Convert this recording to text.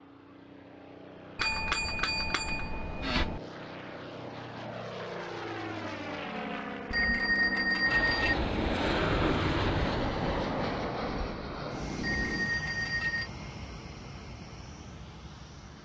(no speech)